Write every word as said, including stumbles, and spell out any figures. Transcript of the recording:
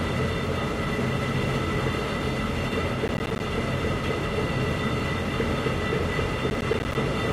(no speech)